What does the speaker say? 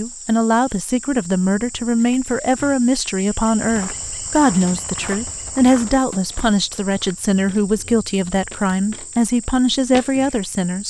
and allow the secret of the murder to remain forever a mystery upon earth. God knows the truth, and has doubtless punished the wretched sinner who was guilty of that crime, as he punishes every other sinner